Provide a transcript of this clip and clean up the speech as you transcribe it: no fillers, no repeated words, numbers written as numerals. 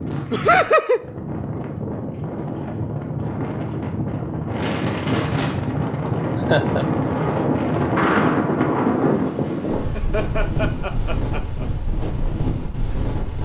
(no speech)